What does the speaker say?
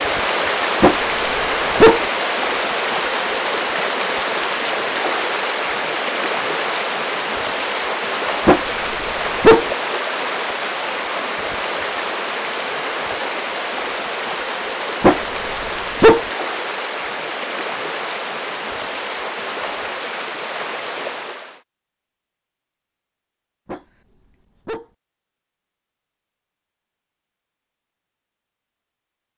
(no speech)